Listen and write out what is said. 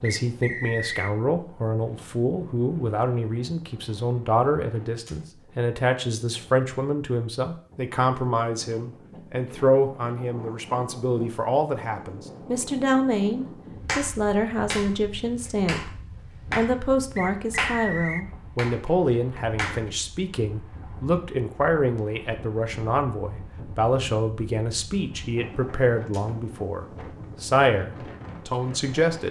Does he think me a scoundrel or an old fool who, without any reason, keeps his own daughter at a distance and attaches this Frenchwoman to himself? They compromise him and throw on him the responsibility for all that happens. Mr. Dalmain, this letter has an Egyptian stamp, and the postmark is Cairo. When Napoleon, having finished speaking, looked inquiringly at the Russian envoy, Balashov began a speech he had prepared long before. Sire, tone suggested.